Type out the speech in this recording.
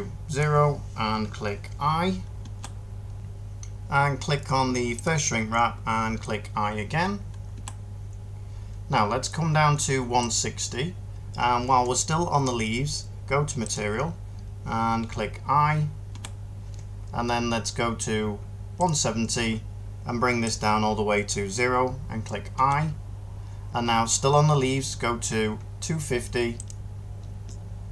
0 and click I, and click on the first shrink wrap and click I again. Now let's come down to 160, and while we're still on the leaves, go to material and click I, and then let's go to 170 and bring this down all the way to 0 and click I, and now still on the leaves, go to 250